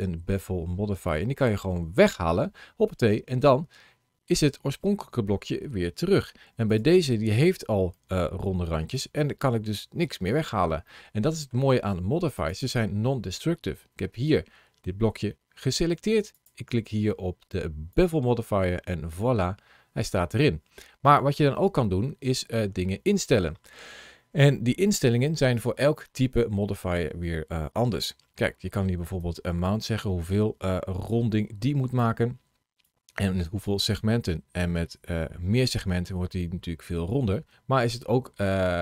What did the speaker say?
een bevel modifier. En die kan je gewoon weghalen. Hoppatee. En dan is het oorspronkelijke blokje weer terug. En bij deze, die heeft al ronde randjes. En dan kan ik dus niks meer weghalen. En dat is het mooie aan modifiers. Ze zijn non-destructive. Ik heb hier dit blokje geselecteerd. Ik klik hier op de bevel modifier en voilà, hij staat erin. Maar wat je dan ook kan doen, is dingen instellen. En die instellingen zijn voor elk type modifier weer anders. Kijk, je kan hier bijvoorbeeld amount zeggen, hoeveel ronding die moet maken. En met hoeveel segmenten. En met meer segmenten wordt die natuurlijk veel ronder. Maar is het ook